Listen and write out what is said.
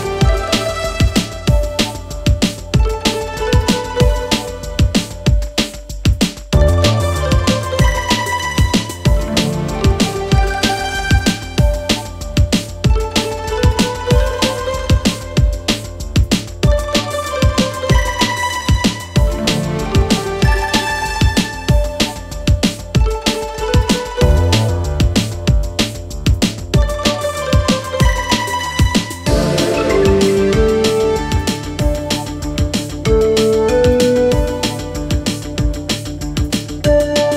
(no speech)